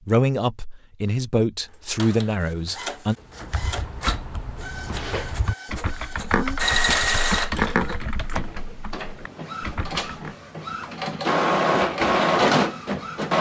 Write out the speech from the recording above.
rowing up in his boat through the Narrows.